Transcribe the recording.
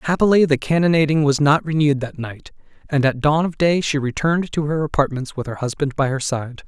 Happily, the cannonading was not renewed that night, and at dawn of day she returned to her apartments with her husband by her side.